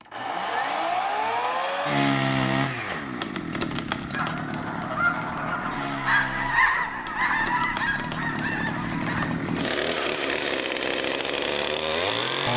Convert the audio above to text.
(no speech)